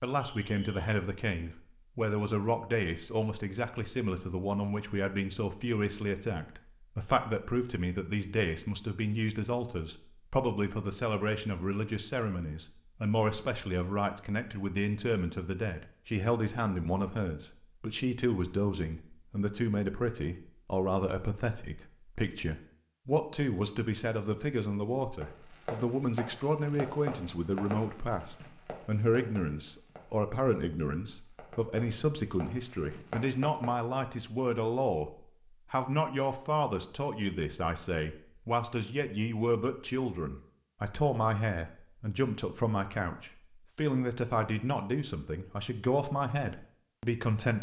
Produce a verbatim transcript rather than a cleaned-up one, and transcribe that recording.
At last we came to the head of the cave, where there was a rock dais almost exactly similar to the one on which we had been so furiously attacked, a fact that proved to me that these dais must have been used as altars, probably for the celebration of religious ceremonies, and more especially of rites connected with the interment of the dead. She held his hand in one of hers, but she too was dozing, and the two made a pretty, or rather a pathetic, picture. What too was to be said of the figures on the water, of the woman's extraordinary acquaintance with the remote past, and her ignorance, or apparent ignorance, of any subsequent history? And is not my lightest word a law? Have not your fathers taught you this, I say, whilst as yet ye were but children? I tore my hair, and jumped up from my couch, feeling that if I did not do something, I should go off my head, be content